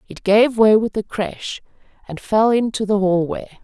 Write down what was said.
It gave way with a crash and fell into the hallway.